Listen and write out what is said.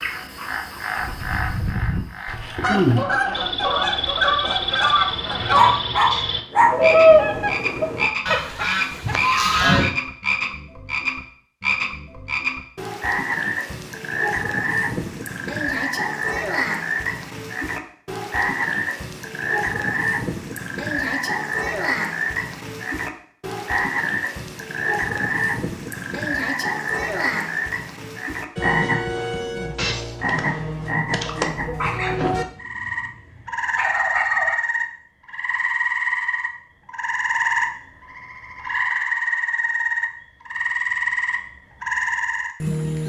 (no speech)